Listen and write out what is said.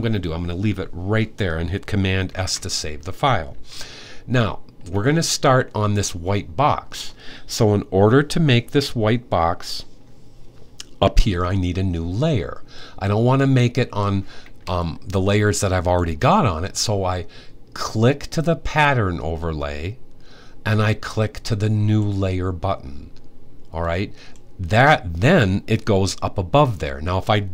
I'm going to leave it right there and hit Command S to save the file. Now, we're going to start on this white box. So in order to make this white box up here, I need a new layer. I don't want to make it on the layers that I've already got on it, so I click to the pattern overlay and I click to the new layer button. All right, then it goes up above there. Now if I